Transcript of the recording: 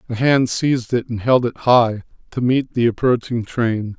A hand seized it and held it high to meet the approaching train.